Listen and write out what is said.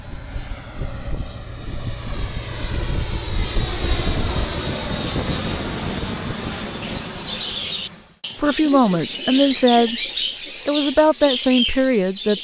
for a few moments, and then said, "It was about that same period that